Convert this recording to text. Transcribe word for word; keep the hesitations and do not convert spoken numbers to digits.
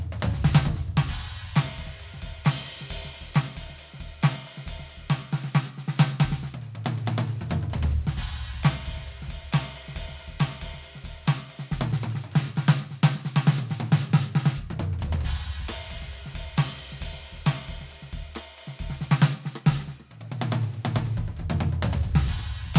(no speech)